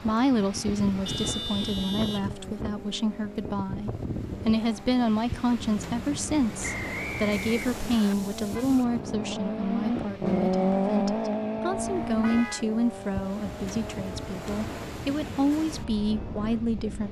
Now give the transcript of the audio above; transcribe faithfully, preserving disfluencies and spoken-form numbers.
My little Susan was disappointed when I left without wishing her goodbye, and it has been on my conscience ever since that I gave her pain which a little more exertion on my part might have prevented. Constant going to and fro of busy tradespeople, it would always be widely different